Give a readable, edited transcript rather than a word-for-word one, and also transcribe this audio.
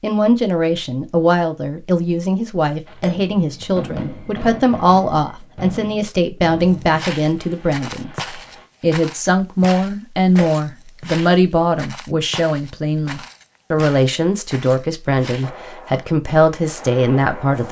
In one generation, a Wilder, ill-using his wife and hating his children, would cut them all off and send the estate bounding back again to the Brandons. It had sunk more and more. The muddy bottom was showing plainly. The relations to Dorcas Brandon had compelled his stay in that part of